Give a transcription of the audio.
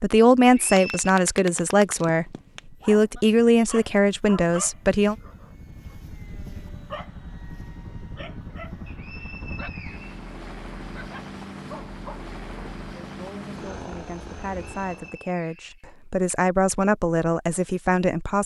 But the old man's sight was not as good as his legs were. He looked eagerly into the carriage windows, but he only... against the padded sides of the carriage, but his eyebrows went up a little as if he found it impossible